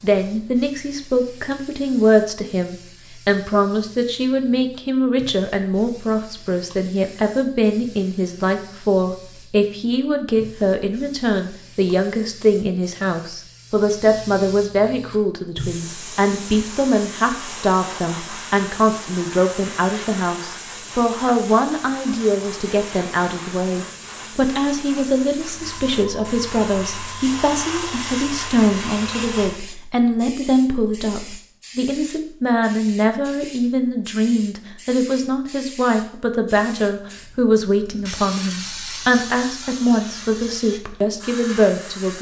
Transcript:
Then the nixy spoke comforting words to him, and promised that she would make him richer and more prosperous than he had ever been in his life before, if he would give her in return the youngest thing in his house. For the stepmother was very cruel to the twins, and beat them and half starved them, and constantly drove them out of the house, for her one idea was to get them out of the way. But as he was a little suspicious of his brothers, he fastened a heavy stone on to the rope and let them pull it up. The innocent man never even dreamed that it was not his wife but the badger who was waiting upon him, and asked at once for the soup, just given birth to a